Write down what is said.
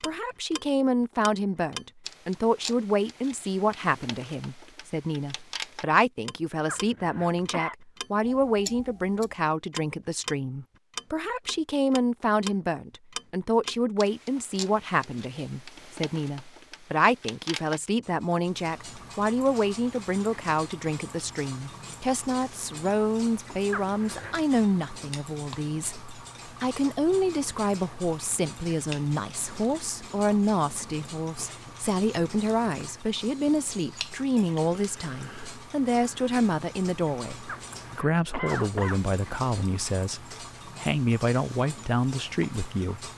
Perhaps she came and found him burned, and thought she would wait and see what happened to him," said Nina. "But I think you fell asleep that morning, Jack, while you were waiting for Brindle Cow to drink at the stream. Perhaps she came and found him burned, and thought she would wait and see what happened to him," said Nina. "But I think you fell asleep that morning, Jack, while you were waiting for Brindle Cow to drink at the stream. Chestnuts, roans, bay rums, I know nothing of all these. I can only describe a horse simply as a nice horse or a nasty horse." Sally opened her eyes, for she had been asleep, dreaming all this time, and there stood her mother in the doorway. "Grabs hold of William by the collar and he says, 'Hang me if I don't wipe down the street with you.'